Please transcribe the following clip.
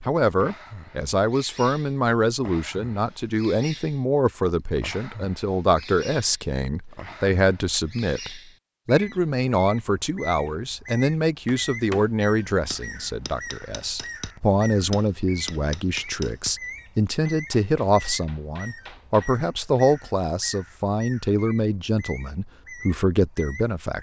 However, as I was firm in my resolution not to do anything more for the patient until Dr. S. came, they had to submit. "Let it remain on for 2 hours, and then make use of the ordinary dressing," said Dr. S., upon as one of his waggish tricks, intended to hit off someone, or perhaps the whole class of fine tailor-made gentlemen who forget their benefactor.